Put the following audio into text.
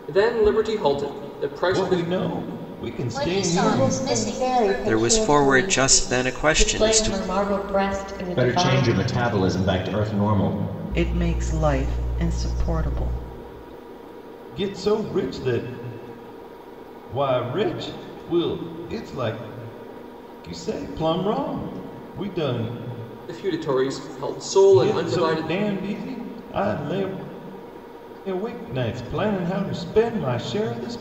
Then Liberty halted. The price of the... know. We can stay in here. There was forward just then a question as to... Better change your metabolism back to Earth normal. It makes life insupportable. Get so rich that... Why, rich? Well, it's like... You say, plumb wrong. We done... The feudatories held sole and undivided... so damned easy, I'd lay awake nights planning how to spend my share of this